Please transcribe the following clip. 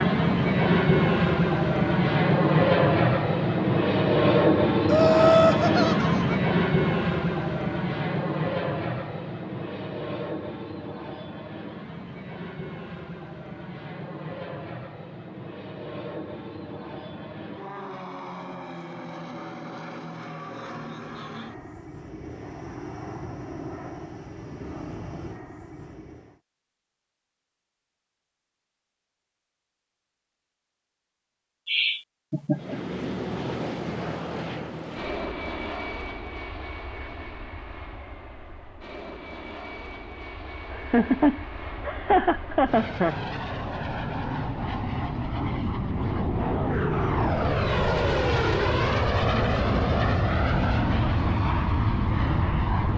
(no speech)